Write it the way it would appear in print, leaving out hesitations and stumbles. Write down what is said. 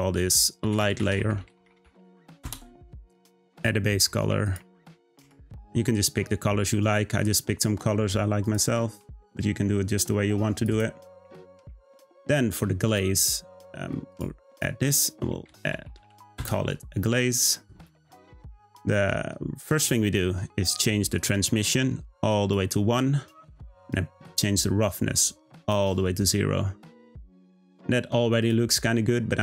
call this light layer. Add a base color. You can just pick the colors you like. I just picked some colors I like myself, but you can do it just the way you want to do it. Then for the glaze, we'll add this. We'll call it a glaze. The first thing we do is change the transmission all the way to 1 and change the roughness all the way to 0. That already looks kind of good, but